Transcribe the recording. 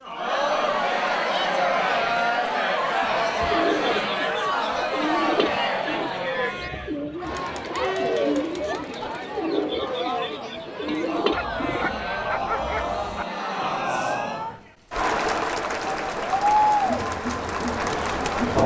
(no speech)